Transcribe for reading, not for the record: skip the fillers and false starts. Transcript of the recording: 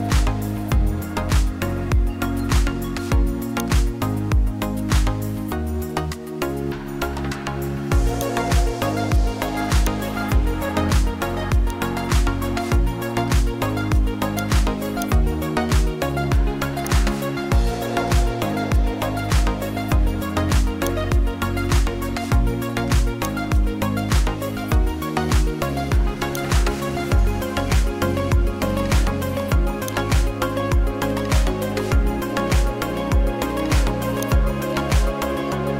(no speech)